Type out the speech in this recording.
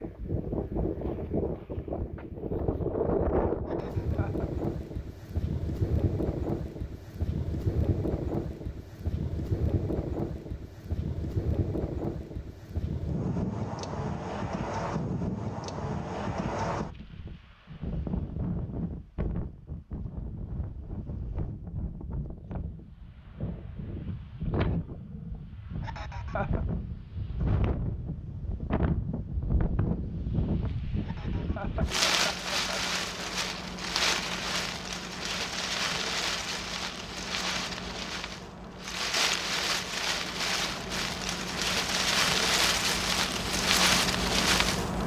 (no speech)